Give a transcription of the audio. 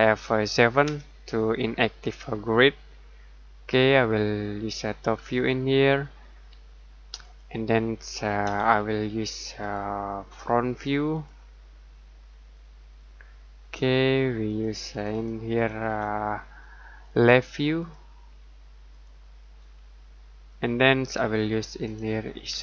F7 to inactive a grid. Okay, I will use a top view in here, and then I will use front view. Okay, we use in here left view, and then I will use in here is